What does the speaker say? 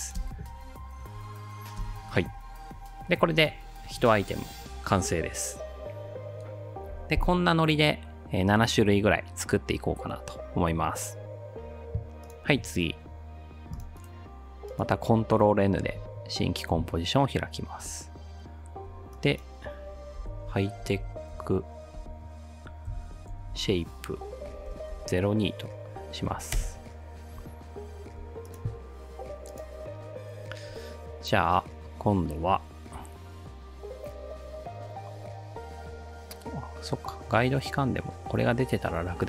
はい。で、これで1アイテム完成です。で、こんなノリで7種類ぐらい作っていこうかなと思います。はい、次。またコントロール N で新規コンポジションを開きます。で、ハイテックシェイプ02とします。じゃあ、今度は、そっか、ガイド引かんでもこれが出てたら楽